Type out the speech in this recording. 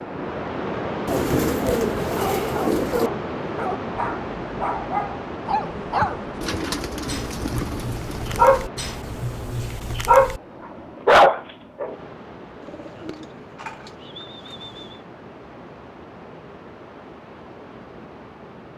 (no speech)